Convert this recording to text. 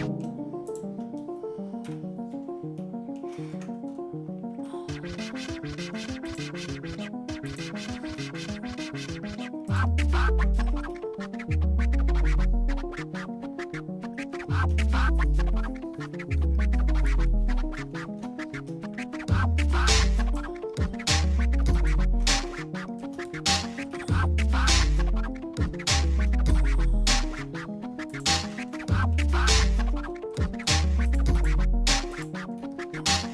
(no speech)